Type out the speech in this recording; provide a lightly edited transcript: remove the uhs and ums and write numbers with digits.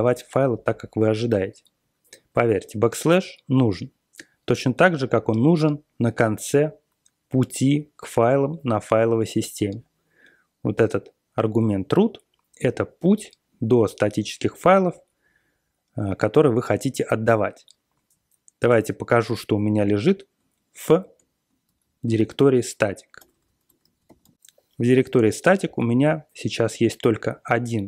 давать файлу так, как вы ожидаете. Поверьте, бэкслэш нужен. Точно так же, как он нужен на конце пути к файлам на файловой системе. Вот этот аргумент root – это путь до статических файлов, которые вы хотите отдавать. Давайте покажу, что у меня лежит в директории static. В директории static у меня сейчас есть только один